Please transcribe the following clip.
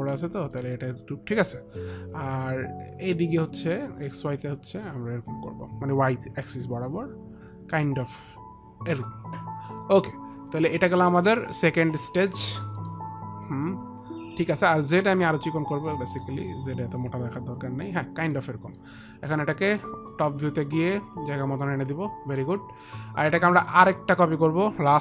করা আছে, তো তাহলে এটা ঠিক আছে। আর এইদিকে হচ্ছে এক্স ওয়াইতে হচ্ছে আমরা এরকম করবো, মানে ওয়াই অ্যাক্সিস বরাবর কাইন্ড অফ এরকম। ওকে, তাহলে এটা গেল আমাদের সেকেন্ড স্টেজ। ঠিক আছে। আর জেড আমি আরও চিকন করবো, বেসিক্যালি জেড এত মোটা রাখার দরকার নেই। হ্যাঁ, কাইন্ড অফ এরকম। এখন এটাকে টপ ভিউতে গিয়ে জায়গা মতন এনে দিব। Very good. আর এটাকে আমরা আরেকটা কপি করবো,